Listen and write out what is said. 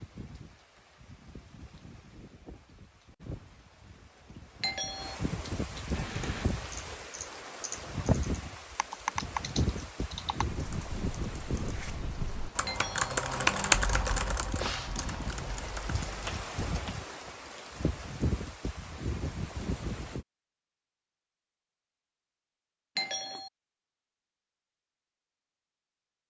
(no speech)